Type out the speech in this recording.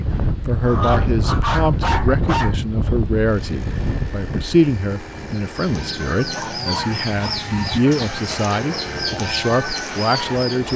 for her by his prompt recognition of her rarity, by preceding her in a friendly spirit, as he had the ear of society, with a sharp flashlight or two